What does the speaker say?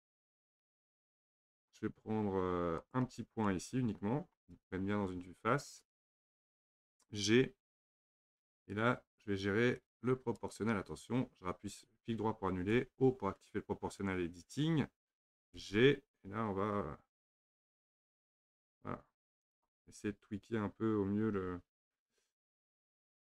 Je vais prendre un petit point ici uniquement. Mettre bien dans une vue face. G. Et là, je vais gérer le proportionnel. Attention, je rappuie clic droit pour annuler. O pour activer le proportionnel editing. G. Et là, on va essayer de tweaker un peu au mieux